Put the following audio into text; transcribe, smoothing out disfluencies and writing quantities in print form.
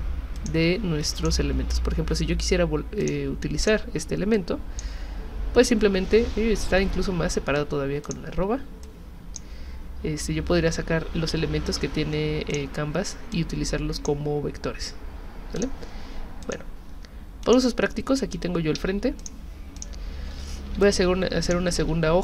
de nuestros elementos. Por ejemplo, si yo quisiera utilizar este elemento, pues simplemente está incluso más separado todavía con la arroba. Yo podría sacar los elementos que tiene Canvas y utilizarlos como vectores, ¿vale? Bueno, por usos prácticos, aquí tengo yo el frente. Voy a hacer una segunda hoja.